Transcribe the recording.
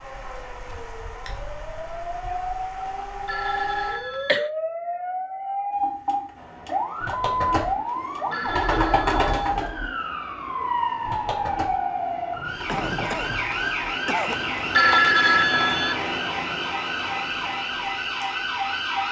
(no speech)